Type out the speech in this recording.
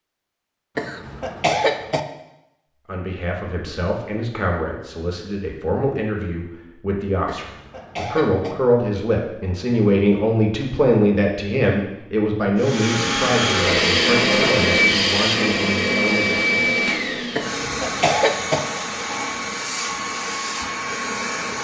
On behalf of himself and his comrades, solicited a formal interview with the officer. The colonel curled his lip, insinuating only too plainly that to him it was by no means surprising that his French colonist was wanting in his